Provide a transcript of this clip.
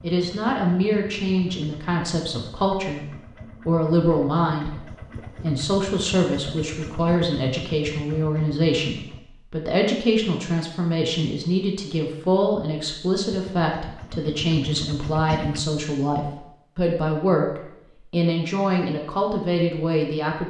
It is not a mere change in the concepts of culture or a liberal mind and social service which requires an educational reorganization, but the educational transformation is needed to give full and explicit effect to the changes implied in social life, put by work, in enjoying in a cultivated way the opportunity